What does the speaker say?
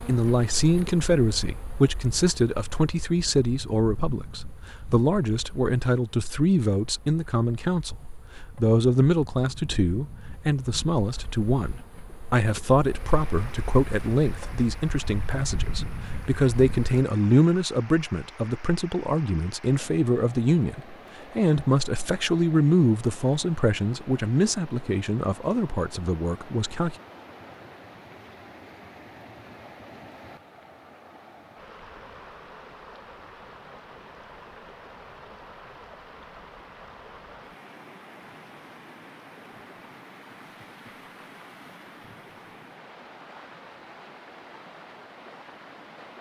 In the Lycian Confederacy, which consisted of 23 cities or republics, the largest were entitled to 3 votes in the Common Council, those of the middle class to 2, and the smallest to 1. I have thought it proper to quote at length these interesting passages, because they contain a luminous abridgment of the principal arguments in favor of the Union, and must effectually remove the false impressions which a misapplication of other parts of the work was calculated.